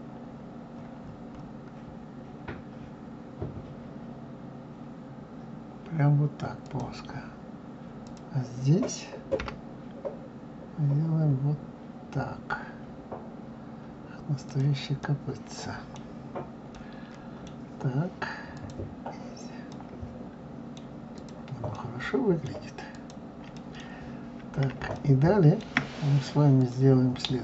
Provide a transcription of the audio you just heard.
Прям вот так плоско. А здесь делаем вот так. Настоящие копытца. Так. Ну, хорошо выглядит. Так, и далее мы с вами сделаем следующее.